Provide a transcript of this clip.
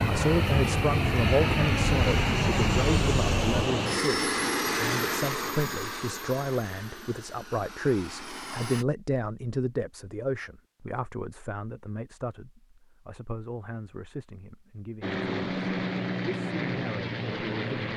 I saw that they had sprung from a volcanic solid which had been raised above the level of the sea, and that subsequently this dry land, with its upright trees, had been let down into the depths of the ocean. We afterwards found that the mate stuttered. I suppose all hands were assisting him in giving information. This